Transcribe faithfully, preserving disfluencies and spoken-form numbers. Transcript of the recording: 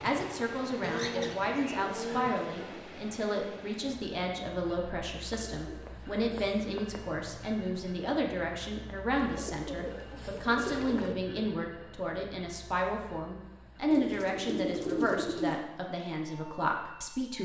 as it circles around and widens out spirally until it reaches the edge of a low pressure system, when it bends in its course and moves in the other direction around this center, but constantly moving inward toward it in a spiral form and in a direction that is reversed to that of the hands of a clock. S P two